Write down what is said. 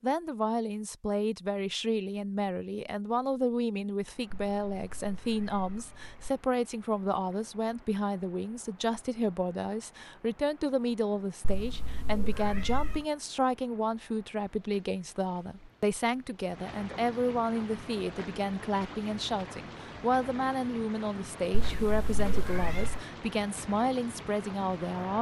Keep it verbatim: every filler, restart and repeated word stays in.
Then the violins played very shrilly and merrily, and one of the women with thick bare legs and thin arms, separating from the others, went behind the wings, adjusted her bodice, returned to the middle of the stage, and began jumping and striking one foot rapidly against the other. They sang together, and everyone in the theatre began clapping and shouting, while the man and woman on the stage, who represented lovers, began smiling, spreading out their arms